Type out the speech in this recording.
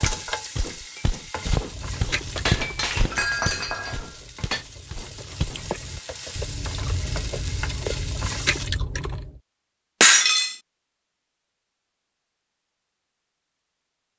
(no speech)